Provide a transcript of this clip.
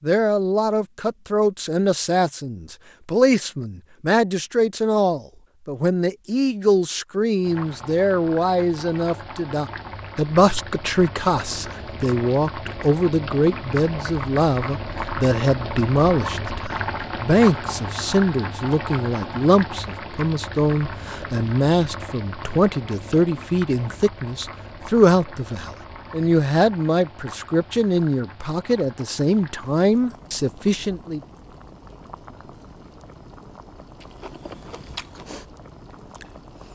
They're a lot of cutthroats and assassins, policemen, magistrates, and all; But when the eagle screams they're wise enough to duck. At Boscatry Casa they walked over the great beds of lava that had demolished the town, banks of cinders looking like lumps of pumice stone and massed from 20 to 30 feet in thickness throughout the valley. "And you had my prescription in your pocket at the same time?" Sufficiently